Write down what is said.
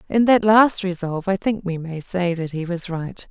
In that last resolve, I think we may say that he was right.